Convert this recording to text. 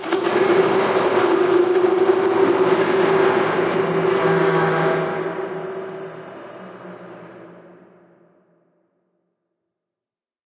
(no speech)